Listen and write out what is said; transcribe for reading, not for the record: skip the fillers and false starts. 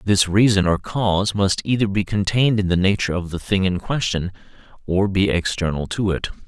This reason or cause must either be contained in the nature of the thing in question or be external to it.